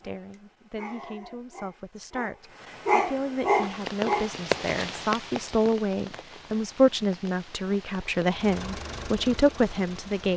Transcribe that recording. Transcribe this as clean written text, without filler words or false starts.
staring. Then he came to himself with a start, and feeling that he had no business there, softly stole away, and was fortunate enough to recapture the hen, which he took with him to the gate.